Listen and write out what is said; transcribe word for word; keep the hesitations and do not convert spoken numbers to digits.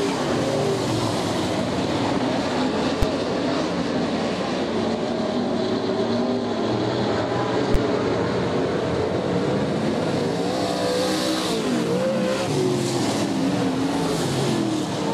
(no speech)